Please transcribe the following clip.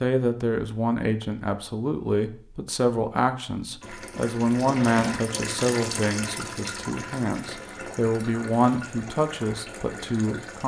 Say that there is one agent absolutely, but several actions, as when one man touches several things with his two hands. There will be one who touches, but two